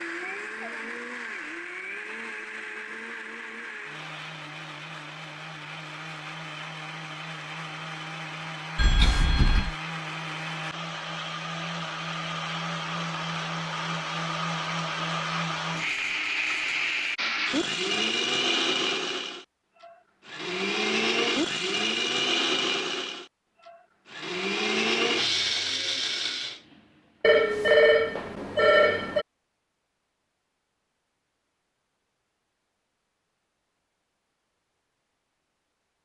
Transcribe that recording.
(no speech)